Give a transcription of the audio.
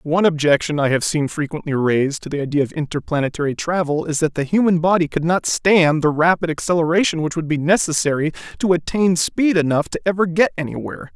One objection I have seen frequently raised to the idea of interplanetary travel is that the human body could not stand the rapid acceleration which would be necessary to attain speed enough to ever get anywhere.